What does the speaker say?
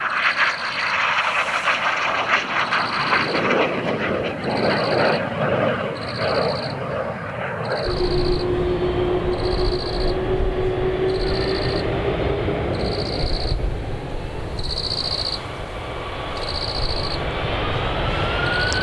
(no speech)